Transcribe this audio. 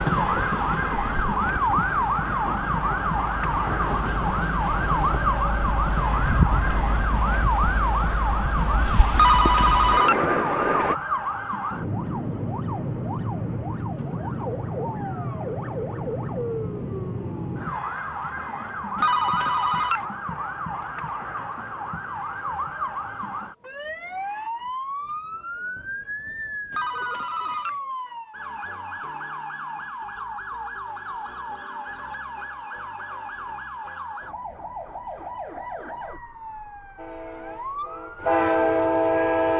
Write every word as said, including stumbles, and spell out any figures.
(no speech)